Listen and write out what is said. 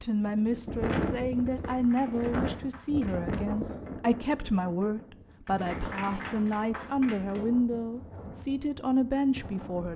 my mistress saying that I never wished to see her again, I kept my word, but I passed the nights under her window, seated on a bench before her